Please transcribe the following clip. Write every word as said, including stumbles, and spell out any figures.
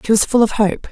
He was full of hope.